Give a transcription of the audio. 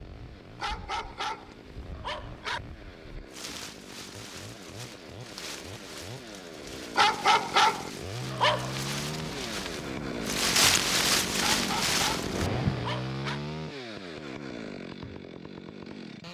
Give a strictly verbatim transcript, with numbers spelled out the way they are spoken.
(no speech)